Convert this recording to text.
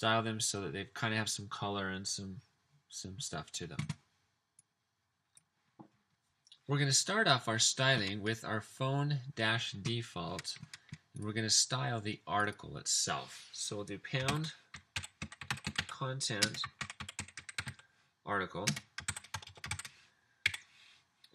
dial them so that they kind of have some color and some stuff to them. We're going to start off our styling with our phone-default, and we're going to style the article itself. So we'll do pound content article,